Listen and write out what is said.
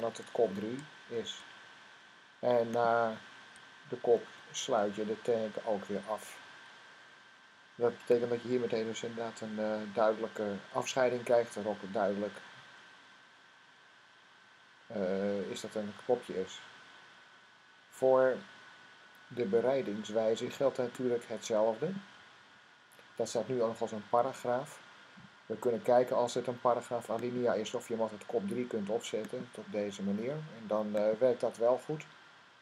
dat het kop 3 is. En na de kop sluit je de tank ook weer af. Dat betekent dat je hier meteen dus inderdaad een duidelijke afscheiding krijgt. En ook duidelijk is dat een kopje is. Voor de bereidingswijze geldt natuurlijk hetzelfde. Dat staat nu al nog als een paragraaf. We kunnen kijken als het een paragraaf alinea is of je hem altijd kop 3 kunt opzetten op deze manier. En dan werkt dat wel goed.